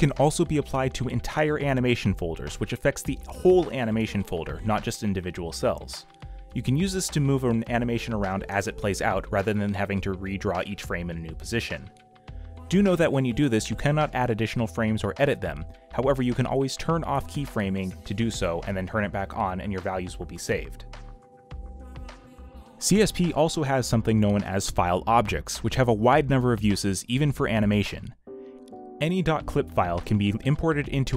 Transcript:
can also be applied to entire animation folders, which affects the whole animation folder, not just individual cells. You can use this to move an animation around as it plays out, rather than having to redraw each frame in a new position. Do know that when you do this, you cannot add additional frames or edit them. However, you can always turn off keyframing to do so, and then turn it back on and your values will be saved. CSP also has something known as file objects, which have a wide number of uses even for animation. Any .clip file can be imported into